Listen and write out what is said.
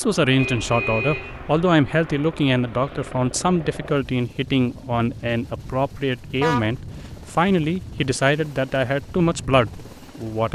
This was arranged in short order. Although I am healthy looking and the doctor found some difficulty in hitting on an appropriate ailment, finally he decided that I had too much blood. What